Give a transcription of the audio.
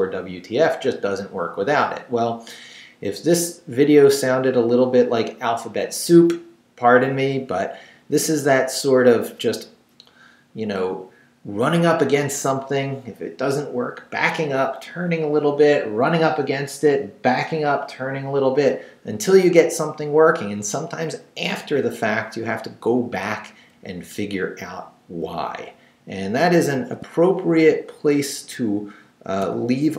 or WTF just doesn't work without it. Well, if this video sounded a little bit like alphabet soup, pardon me, but this is that sort of just, you know, running up against something. If it doesn't work, backing up, turning a little bit, running up against it, backing up, turning a little bit, until you get something working. And sometimes after the fact, you have to go back and figure out why. And that is an appropriate place to leave